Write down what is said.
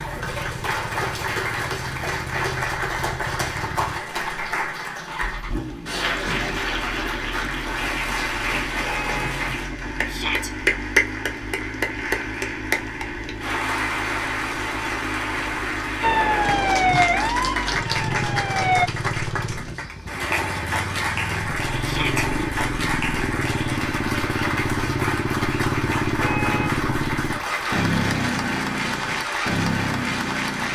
(no speech)